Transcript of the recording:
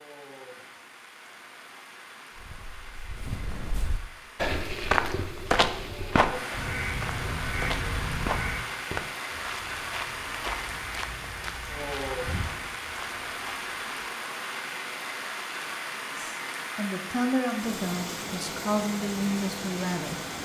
And the thunder of the God was causing the windows to rattle.